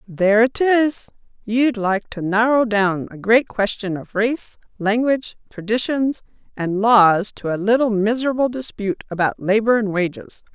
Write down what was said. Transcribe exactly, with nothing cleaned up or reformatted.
There it is. You'd like to narrow down a great question of race, language, traditions, and laws to a little miserable dispute about labor and wages.